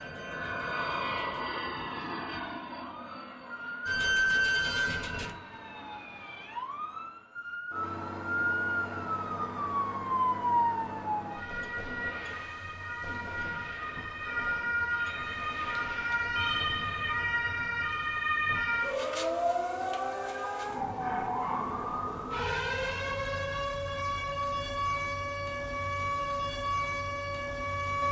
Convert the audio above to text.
(no speech)